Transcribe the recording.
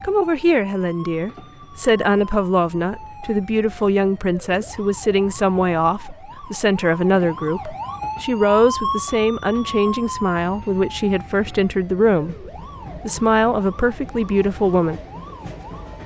"Come over here, Hélène dear," said Anna Pávlovna to the beautiful young princess who was sitting some way off, the center of another group. She rose with the same unchanging smile with which she had first entered the room, the smile of a perfectly beautiful woman.